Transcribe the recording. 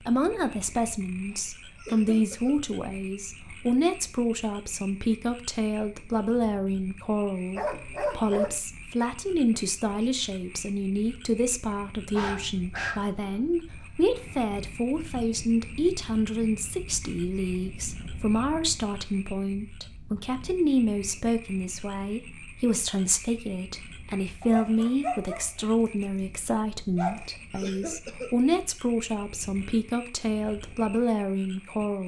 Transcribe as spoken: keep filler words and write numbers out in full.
Among other specimens from these waterways were nets brought up some peacock-tailed Labellarian coral, polyps flattened into stylish shapes and unique to this part of the ocean. By then, we had fared four thousand eight hundred sixty leagues from our starting point. When Captain Nemo spoke in this way, he was transfigured, and he filled me with extraordinary excitement. Or nets brought up some peacock-tailed Labellarian coral.